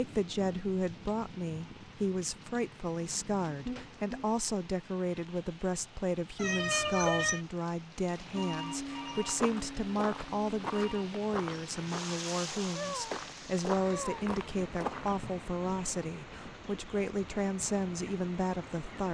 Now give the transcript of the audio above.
Like the Jed who had brought me, he was frightfully scarred, and also decorated with a breastplate of human skulls and dried dead hands, which seemed to mark all the greater warriors among the Warhoons, as well as to indicate their awful ferocity, which greatly transcends even that of the Tharp.